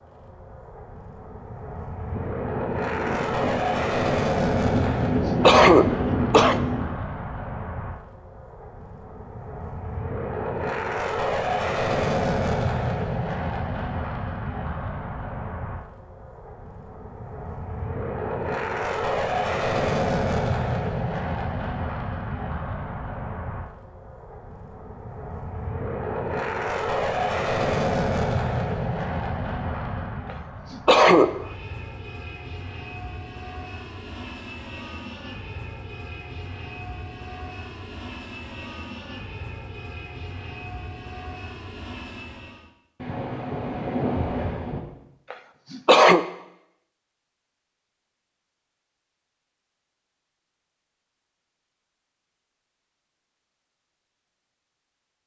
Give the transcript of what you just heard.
(no speech)